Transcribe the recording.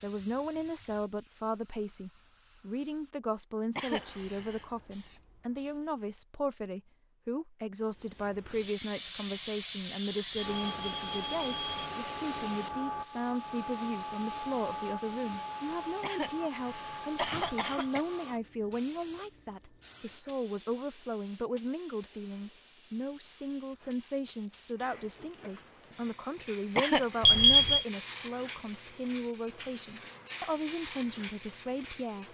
There was no one in the cell but Father Pacey, reading the Gospel in solitude over the coffin, and the young novice, Porphyry, who, exhausted by the previous night's conversation and the disturbing incidents of the day, was sleeping the deep, sound sleep of youth on the floor of the other room. You have no idea how unhappy, how lonely I feel when you are like that. His soul was overflowing, but with mingled feelings. No single sensation stood out distinctly. On the contrary, one drove out another in a slow, continual rotation. Of his intention to persuade Pierre